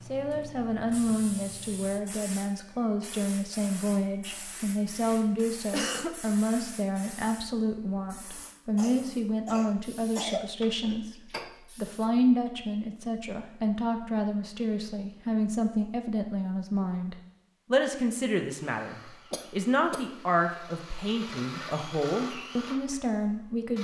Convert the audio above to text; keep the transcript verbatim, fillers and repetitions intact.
Sailors have an unwillingness to wear a dead man's clothes during the same voyage, and they seldom do so unless they are in absolute want. From this he went on to other superstitions, the Flying Dutchman, et cetera, and talked rather mysteriously, having something evidently on his mind. Let us consider this matter. Is not the art of painting a whole? Looking astern, we could